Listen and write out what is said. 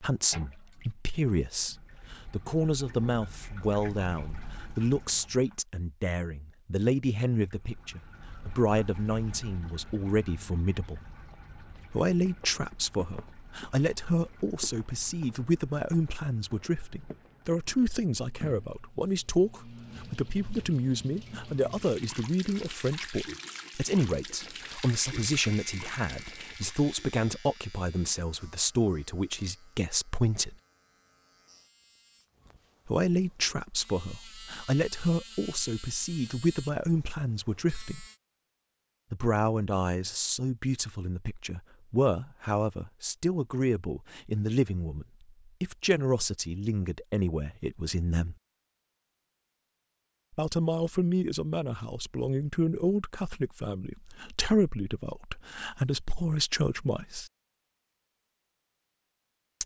handsome, imperious. The corners of the mouth well down, the look straight and daring. The Lady Henry of the picture, a bride of 19, was already formidable. Oh, I laid traps for her. I let her also perceive whither my own plans were drifting. There are two things I care about. One is talk with the people that amuse me, and the other is the reading of French books. At any rate, on the supposition that he had, his thoughts began to occupy themselves with the story to which his guest pointed. Oh, I laid traps for her. I let her also perceive whither my own plans were drifting. The brow and eyes, so beautiful in the picture, were, however, still agreeable in the living woman. If generosity lingered anywhere, it was in them. About a mile from me is a manor house belonging to an old Catholic family, terribly devout, and as poor as church mice.